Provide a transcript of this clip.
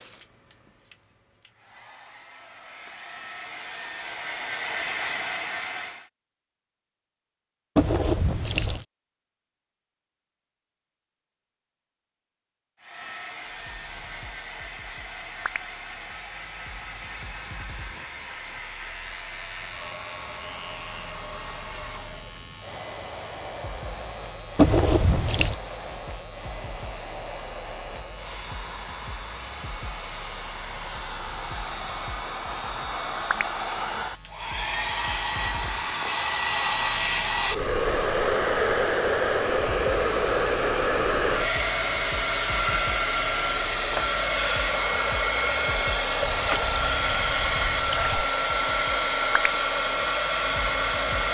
(no speech)